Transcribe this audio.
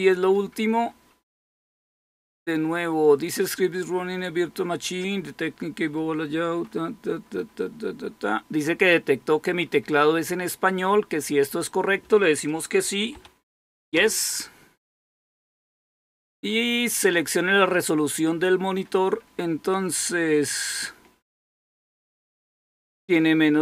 Y es lo último. De nuevo, this script is running a virtual machine, detecting keyboard layout, Dice que detectó que mi teclado es en español, que si esto es correcto le decimos que sí. Yes. Y seleccione la resolución del monitor, entonces tiene menos